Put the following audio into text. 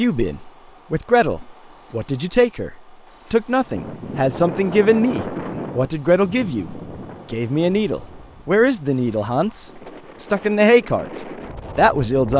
You been? With Gretel. What did you take her? Took nothing. Had something given me. What did Gretel give you? Gave me a needle. Where is the needle, Hans? Stuck in the hay cart. That was ill done.